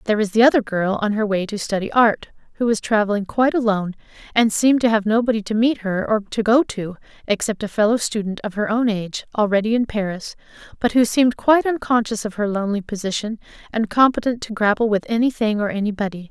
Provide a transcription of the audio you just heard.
There was the other girl on her way to study art, who was traveling quite alone and seemed to have nobody to meet her or to go to, except a fellow student of her own age, already in Paris, but who seemed quite unconscious of her lonely position and competent to grapple with anything or anybody.